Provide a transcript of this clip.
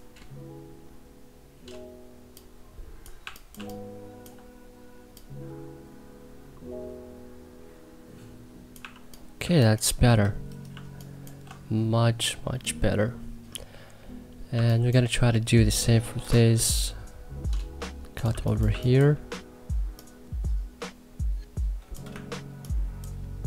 Okay, that's better. Much better. And we're gonna try to do the same for this. Cut over here.